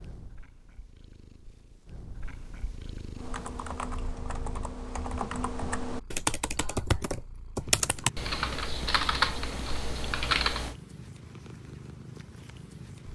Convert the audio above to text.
(no speech)